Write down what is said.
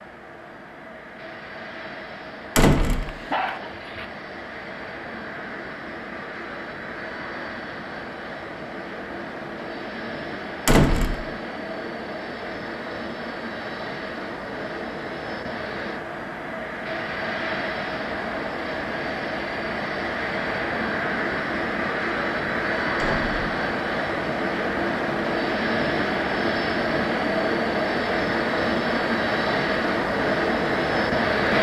(no speech)